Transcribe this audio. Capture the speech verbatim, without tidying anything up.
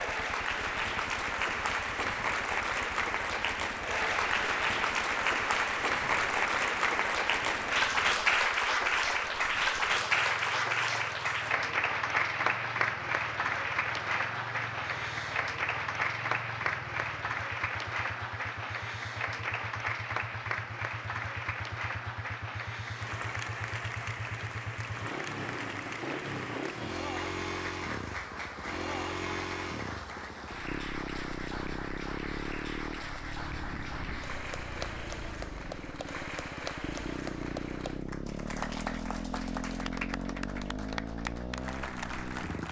(no speech)